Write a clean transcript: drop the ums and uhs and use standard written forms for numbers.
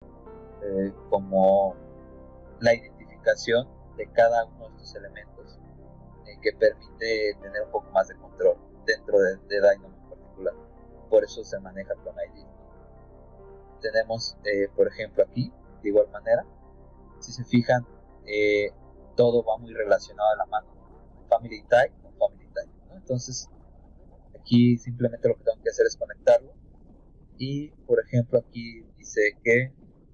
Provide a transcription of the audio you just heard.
como la identificación de cada uno de estos elementos que permite tener un poco más de control dentro de Dynamo en particular. Por eso se maneja con ID. Tenemos, por ejemplo, aquí, de igual manera, si se fijan, todo va muy relacionado a la mano, Family Type con Family Type, ¿no? Entonces, aquí simplemente lo que tengo que hacer es conectarlo. Y, por ejemplo, aquí dice que